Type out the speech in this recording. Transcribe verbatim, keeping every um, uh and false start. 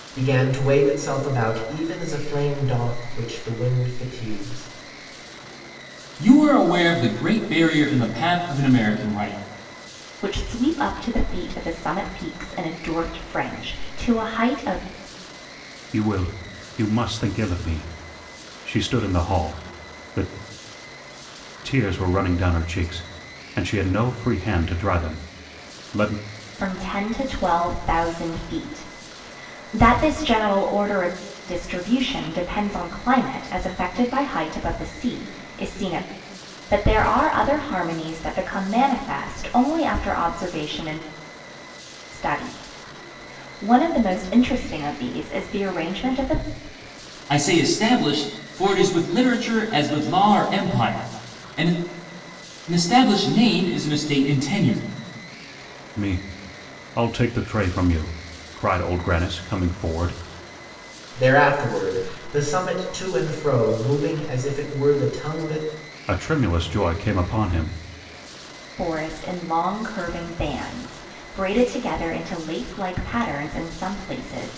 began to wave itself about even as a flame doth which the wind fatigues. You are aware of the Great Barrier in the path of an American writer, which sweep up to the feet of the summit peaks in a dwarfed fringe, to a height of... You will. You must think ill of me. She stood in the hall, but tears were running down her cheeks, and she had no free hand to dry them. Let me... From ten to twelve thousand feet. That this general order of distribution depends on climate as affected by height above the sea is seen at... But there are other harmonies that become manifest only after observation and study. One of the most interesting of these is the arrangement of the... I say established, for it is with literature as with law or empire, and an established name is an estate in tenure. Me. I'll take the tray from you, cried old Grannis, coming forward. Thereafterward, the summit to and fro, moving as if it were the tongue that... A tremulous joy came upon him. Forest in long curving bands, braided together into lace-like patterns in some places,